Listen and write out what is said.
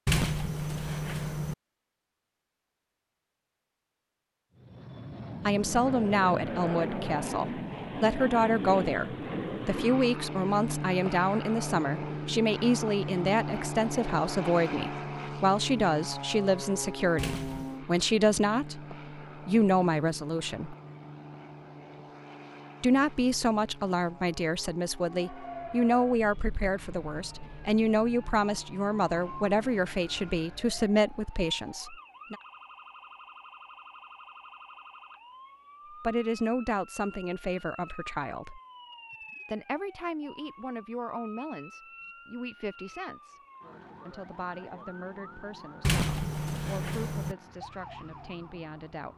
I am seldom now at Elmwood Castle. Let her daughter go there. The few weeks or months I am down in the summer, she may easily in that extensive house avoid me. While she does, she lives in security. When she does not, you know my resolution. Do not be so much alarmed, my dear, said Miss Woodley. You know we are prepared for the worst, and you know you promised your mother, whatever your fate should be, to submit with patience. But it is no doubt something in favor of her child. Then every time you eat one of your own melons, you eat 50 cents. Until the body of the murdered person was found, or proof of its destruction obtained beyond a doubt.